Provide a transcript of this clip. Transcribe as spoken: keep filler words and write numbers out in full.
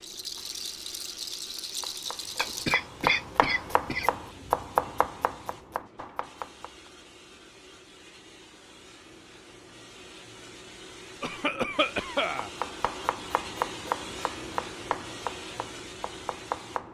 (no speech)